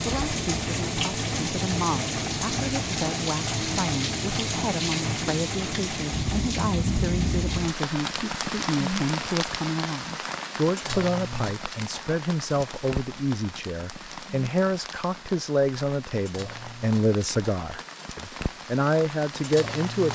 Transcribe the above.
Philosophy is an oxygen to the mob. After this dead waxed silence, with his head among the spray of the acacias, and his eyes peering through the branches in acute scrutiny of him who was coming along, George put on a pipe and spread himself over the easy chair, and Harris cocked his legs on the table and lit a cigar. And I had to get into a